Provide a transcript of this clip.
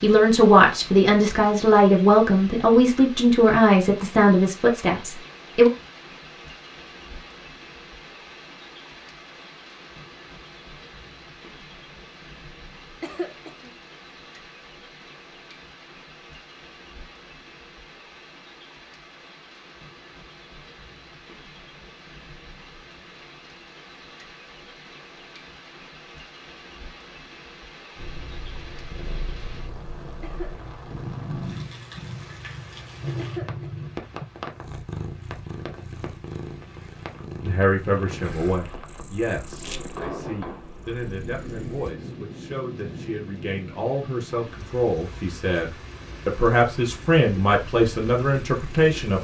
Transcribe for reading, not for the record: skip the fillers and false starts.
She learned to watch for the undisguised light of welcome that always leaped into her eyes at the sound of his footsteps. Harry Feversham away. Yes, I see. Then in a definite voice, which showed that she had regained all her self-control, she said that perhaps his friend might place another interpretation of